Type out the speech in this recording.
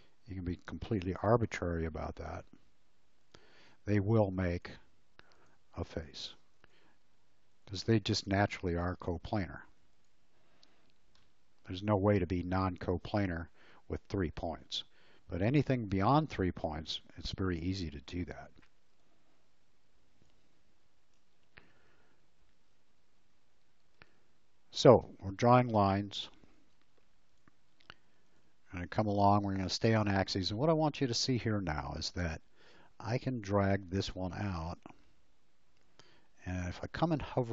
You can be completely arbitrary about that. They will make a face because they just naturally are coplanar. There's no way to be non-coplanar with 3 points. But anything beyond 3 points, it's very easy to do that. So we're drawing lines. We're going to come along, we're going to stay on axes, and what I want you to see here now is that I can drag this one out, and if I come and hover